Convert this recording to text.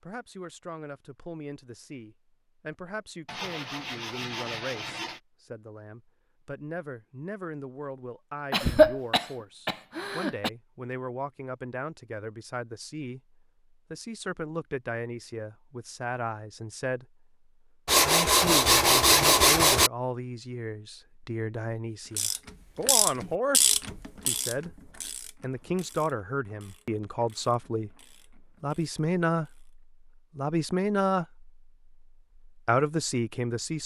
Perhaps you are strong enough to pull me into the sea, and perhaps you can beat me when you run a race," said the lamb. "But never, never in the world will I be your horse." One day, when they were walking up and down together beside the sea serpent looked at Dionysia with sad eyes and said, "I see you've been over all these years, dear Dionysia." "Go on, horse," he said, and the king's daughter heard him and called softly, "Labismena, Labismena." Out of the sea came the sea